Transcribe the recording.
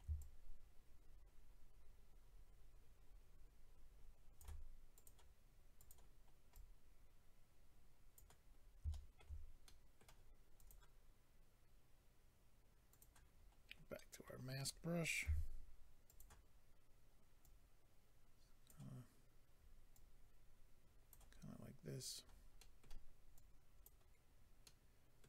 Back to our mask brush. Kind of like this.